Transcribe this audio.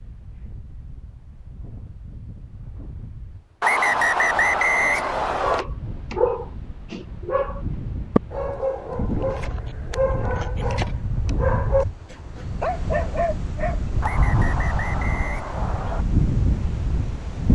(no speech)